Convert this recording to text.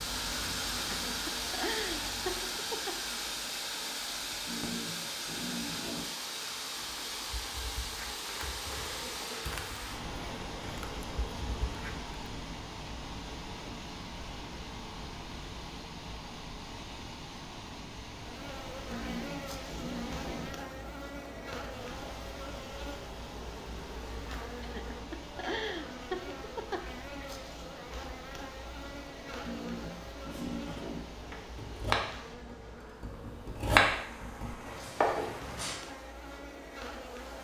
(no speech)